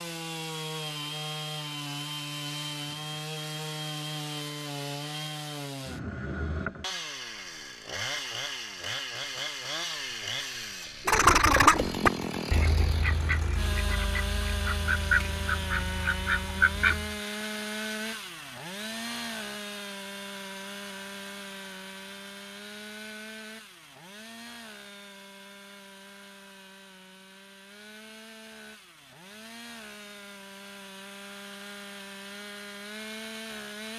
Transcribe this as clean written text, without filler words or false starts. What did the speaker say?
(no speech)